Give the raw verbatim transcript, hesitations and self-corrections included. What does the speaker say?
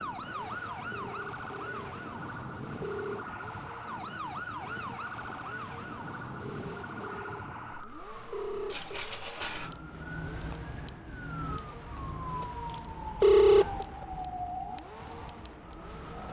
(no speech)